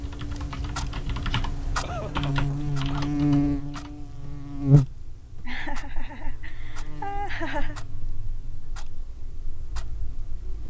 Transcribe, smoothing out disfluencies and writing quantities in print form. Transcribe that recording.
(no speech)